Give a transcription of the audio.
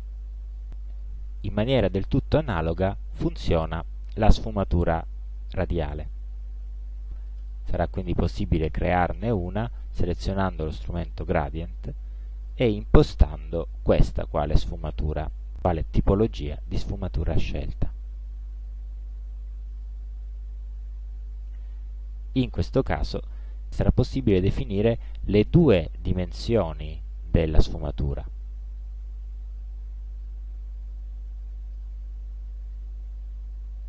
In maniera del tutto analoga funziona la sfumatura radiale. Sarà quindi possibile crearne una selezionando lo strumento gradient e impostando questa quale tipologia di sfumatura scelta. In questo caso sarà possibile definire le due dimensioni della sfumatura.